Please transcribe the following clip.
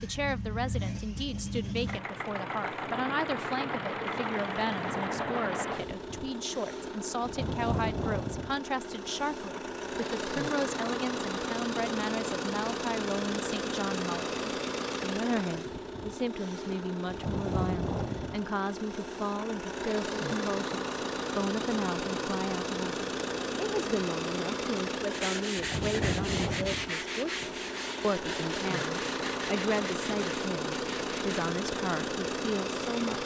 The chair of the resident indeed stood vacant before the hearth, but on either flank of it the figure of Bannon's in explorer's kit of tweed shorts and salted cowhide brogues contrasted sharply with the primrose elegance and town-bred manners of Malachi Roland St. John Mulligan. On the other hand, the symptoms may be much more violent, and cause me to fall into fearful convulsions, go up and out, and cry out loudly. It has been long enough to inflict on me a great and undeserved misfortune. Pork is in town. I dread the sight of him. His honest heart would feel so much